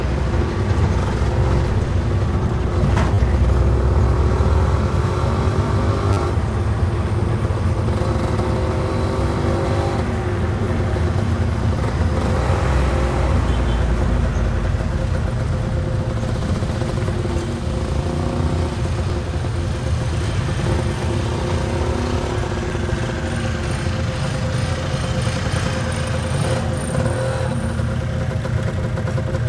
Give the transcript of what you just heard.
(no speech)